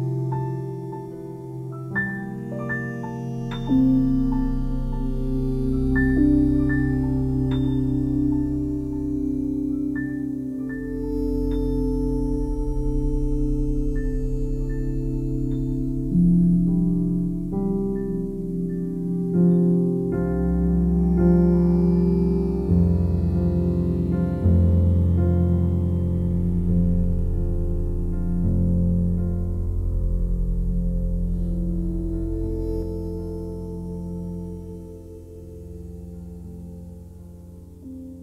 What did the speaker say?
(no speech)